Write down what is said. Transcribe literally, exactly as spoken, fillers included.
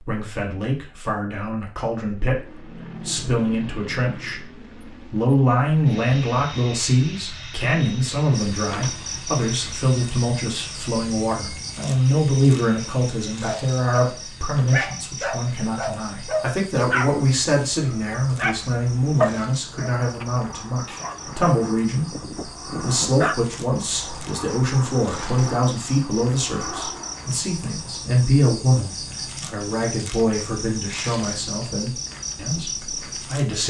Ring-fed lake far down a cauldron pit, spilling into a trench. Low-lying, landlocked little seas, canyons, some of them dry, others filled with tumultuous flowing water. I am no believer in occultism, but there are premonitions which one cannot deny. I think that what we said sitting there with the slanting moonlight on us could not have amounted to much. A tumbled region, the slope which once was the ocean floor, twenty thousand feet below the surface. And see things, and be a woman. A ragged boy forbidden to show myself, and yes, I had to say